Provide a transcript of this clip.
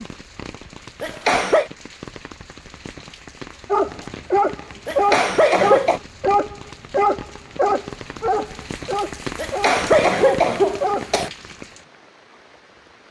(no speech)